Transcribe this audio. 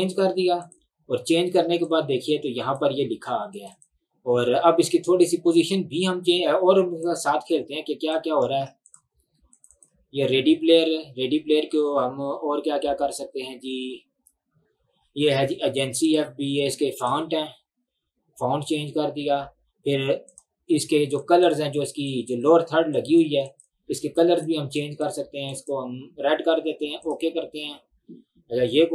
Change कर दिया और चेंज करने के बाद देखिए तो यहाँ पर ये लिखा आ गया है। और अब इसकी थोड़ी सी पोजीशन भी हम चेंज और साथ खेलते हैं कि क्या क्या हो रहा है। ये रेडी प्लेयर को हम और क्या क्या कर सकते हैं जी। ये है जी एजेंसी FB, ये इसके फॉन्ट हैं, फॉन्ट चेंज कर दिया। फिर इसके जो कलर्स हैं, जो इसकी जो लोअर थर्ड लगी हुई है, इसके कलर्स भी हम चेंज कर सकते हैं। इसको हम रेड कर देते हैं, ओके करते हैं। ये